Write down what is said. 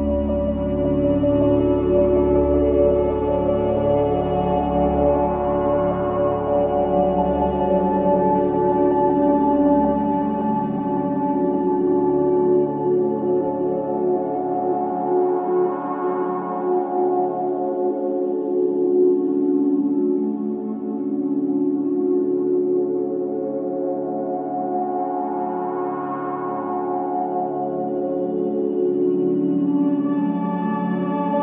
(no speech)